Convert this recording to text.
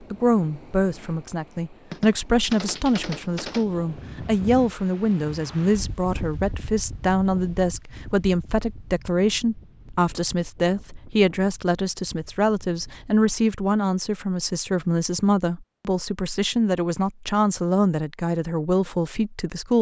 A groan burst from McSnagley, an expression of astonishment from the schoolroom, a yell from the windows as Liz brought her red fist down on the desk with the emphatic declaration: after Smith's death he addressed letters to Smith's relatives and received one answer from a sister of Melissa's mother. Superstition that it was not chance alone that had guided her willful feet to the school